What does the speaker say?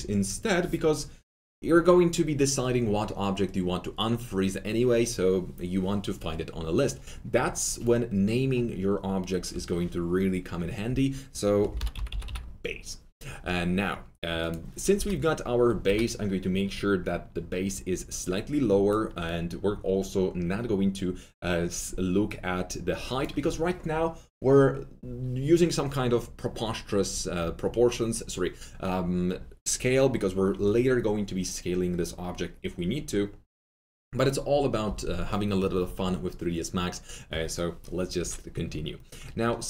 instead, because you're going to be deciding what object you want to unfreeze anyway, so you want to find it on a list. That's when naming your objects is going to really come in handy. So base. And now, since we've got our base, I'm going to make sure that the base is slightly lower, and we're also not going to look at the height, because right now we're using some kind of preposterous scale, because we're later going to be scaling this object if we need to. But it's all about having a little bit of fun with 3ds Max, so let's just continue. Now,